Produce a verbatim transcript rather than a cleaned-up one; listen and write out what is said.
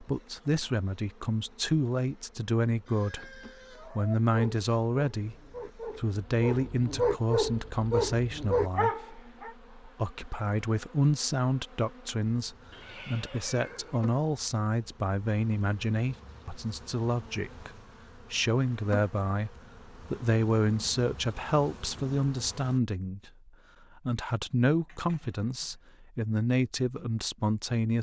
But this remedy comes too late to do any good, when the mind is already, through the daily intercourse and conversation of life, occupied with unsound doctrines and beset on all sides by vain imagination patterns to logic, showing thereby that they were in search of helps for the understanding, and had no confidence in the native and spontaneous